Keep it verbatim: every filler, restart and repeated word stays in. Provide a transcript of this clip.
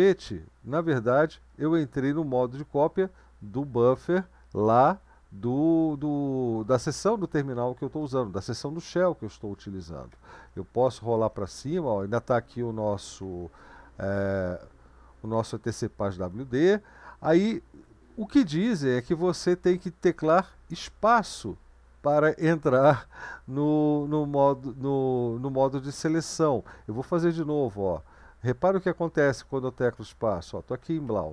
Na verdade, eu entrei no modo de cópia do buffer lá do, do, da seção do terminal que eu estou usando, da seção do shell que eu estou utilizando. Eu posso rolar para cima, ó, ainda está aqui o nosso, é, o nosso E T C P A S W D. Aí, o que dizem é que você tem que teclar espaço para entrar no, no, modo, no, no modo de seleção. Eu vou fazer de novo, ó. Repara o que acontece quando eu teclo espaço. Estou aqui em Blau.